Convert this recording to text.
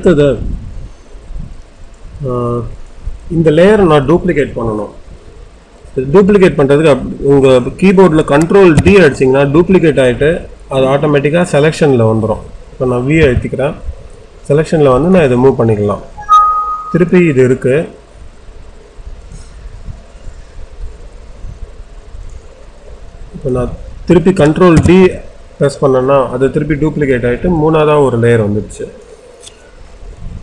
இந்த லேயரை நான் டூப்ளிகேட் பண்ணணும். டூப்ளிகேட் பண்ணுறதுக்கு உங்கள் கீபோர்டில் கண்ட்ரோல் D அடிச்சிங்கன்னா டூப்ளிகேட் ஆகிட்டு அது ஆட்டோமேட்டிக்காக செலெக்ஷனில் வந்துடும். இப்போ நான் V அழுத்திக்கிறேன். செலெக்ஷனில் வந்து நான் இதை மூவ் பண்ணிக்கலாம். திருப்பி இது இருக்குது. இப்போ நான் திருப்பி கண்ட்ரோல் D ப்ரெஸ் பண்ணேன்னா அது திருப்பி டூப்ளிகேட் ஆகிட்டு மூணாவதாக ஒரு லேயர் வந்துடுச்சு.